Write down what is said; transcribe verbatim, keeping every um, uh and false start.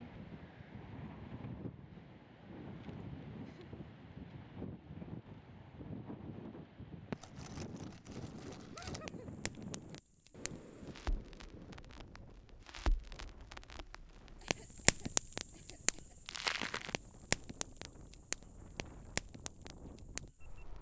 (no speech)